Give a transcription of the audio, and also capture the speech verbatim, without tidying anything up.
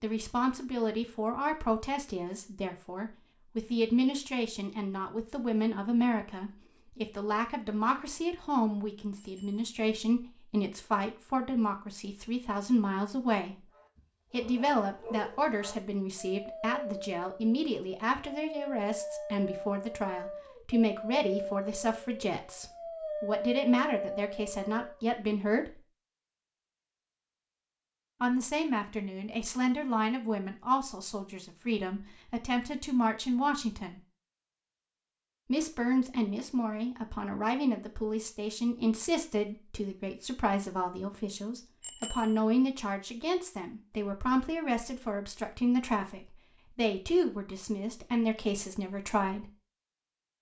The responsibility for our protest is, therefore, with the administration and not with the women of America. If the lack of democracy at home weakens the administration in its fight for democracy three thousand miles away." It developed that orders had been received at the jail immediately after the arrests and before the trial to make ready for the suffragettes. What did it matter that their case had not yet been heard? On the same afternoon, a slender line of women, also soldiers of freedom, attempted to march in Washington. Miss Burns and Miss Morey, upon arriving at the police station, insisted, to the great surprise of all the officials, upon knowing the charge against them. They were promptly arrested for obstructing the traffic. They, too, were dismissed and their cases never tried.